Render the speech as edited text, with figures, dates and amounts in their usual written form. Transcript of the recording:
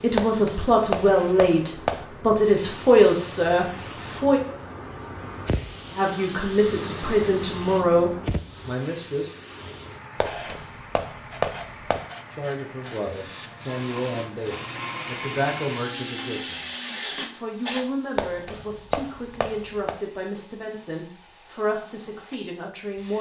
It was a plot well laid, but it is foiled, sir. Have you committed to prison tomorrow? My mistress, charge of her brother, Samuel and bail, a tobacco merchant of Richmond. For you will remember it was too quickly interrupted by Mr. Benson for us to succeed in uttering more